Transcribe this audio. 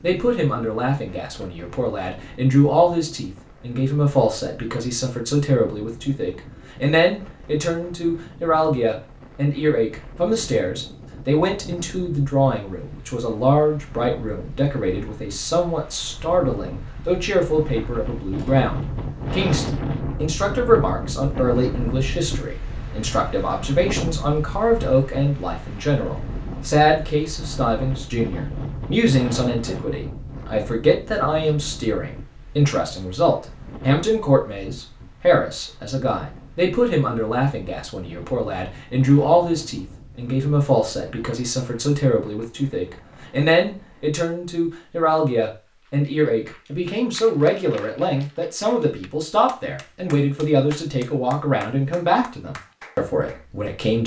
They put him under laughing gas one year, poor lad, and drew all his teeth, and gave him a false set because he suffered so terribly with toothache. And then it turned to neuralgia and earache. From the stairs, they went into the drawing room, which was a large, bright room, decorated with a somewhat startling, though cheerful paper of a blue ground. Kingston. Instructive remarks on early English history. Instructive observations on carved oak and life in general. Sad case of Stuyvesant, Jr. Musings on antiquity. I forget that I am steering. Interesting result. Hampton Court Maze. Harris as a guide. They put him under laughing gas one year, poor lad, and drew all his teeth, and gave him a false set because he suffered so terribly with toothache. And then it turned to neuralgia and earache. It became so regular at length that some of the people stopped there and waited for the others to take a walk around and come back to them. For it, when it came